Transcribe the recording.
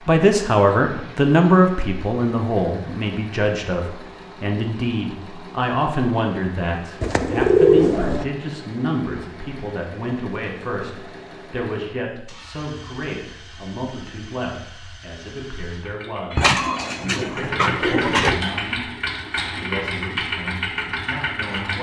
By this, however, the number of people in the whole may be judged of, and indeed, I often wondered that, after these prodigious numbers of people that went away at first, there was yet so great a multitude left, as it appeared there was.